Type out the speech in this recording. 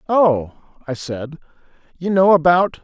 "Oh," I said, "you know about